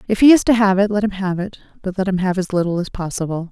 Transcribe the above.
If he is to have it, let him have it, but let him have as little as possible.